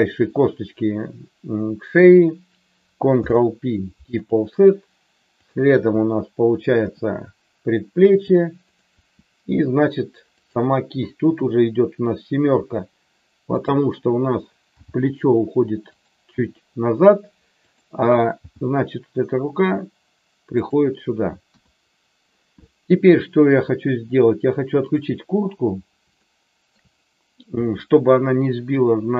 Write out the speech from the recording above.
косточки Xay, Ctrl-P, Keep Offset. Следом у нас получается предплечье. И значит сама кисть. Тут уже идет у нас семерка, потому что у нас плечо уходит чуть назад. А значит эта рука приходит сюда. Теперь что я хочу сделать? Я хочу отключить куртку, чтобы она не сбила